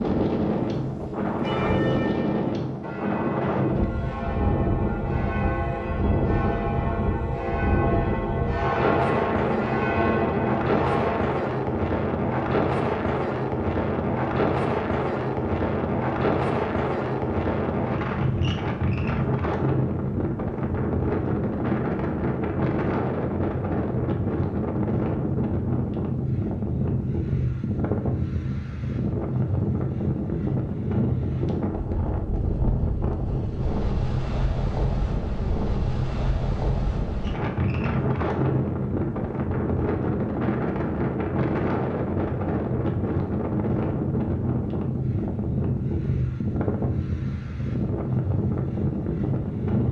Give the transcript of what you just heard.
(no speech)